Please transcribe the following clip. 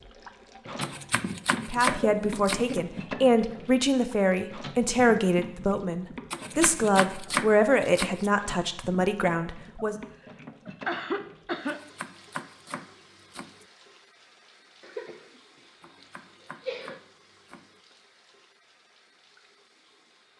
Path he had before taken, and, reaching the ferry, interrogated the boatman. This glove, wherever it had not touched the muddy ground, was...